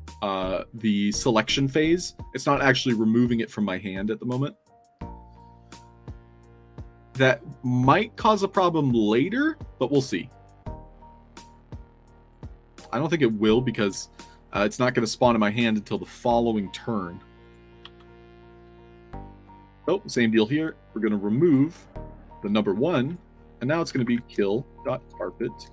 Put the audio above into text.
the selection phase. It's not actually removing it from my hand at the moment. That might cause a problem later, but we'll see. I don't think it will because it's not going to spawn in my hand until the following turn. Oh, same deal here. We're going to remove the number 1, and now it's going to be kill.carpet